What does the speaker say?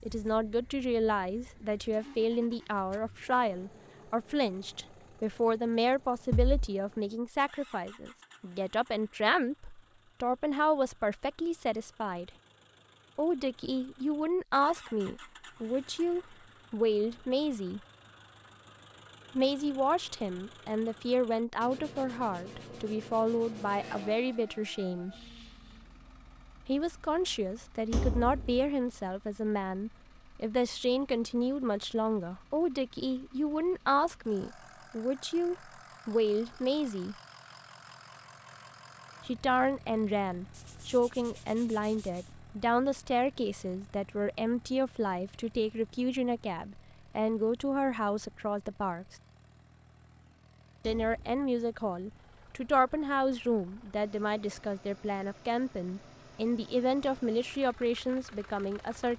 It is not good to realize that you have failed in the hour of trial, or flinched before the mere possibility of making sacrifices. Get up and tramp! Torpenhow was perfectly satisfied. "Oh, Dickie, you wouldn't ask me, would you?" wailed Maisie. Maisie watched him, and the fear went out of her heart, to be followed by a very bitter shame. He was conscious that he could not bear himself as a man if the strain continued much longer. "Oh, Dickie, you wouldn't ask me, would you?" wailed Maisie. She turned and ran, choking and blinded, down the staircases that were empty of life to take refuge in a cab and go to her house across the parks. Dinner and music hall, to Torpenhow's room that they might discuss their plan of campaign in the event of military operations becoming a